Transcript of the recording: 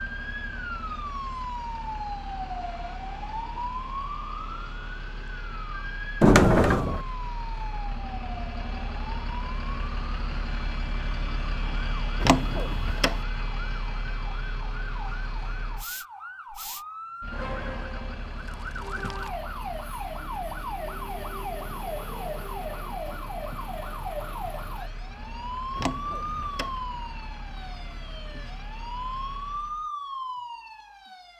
(no speech)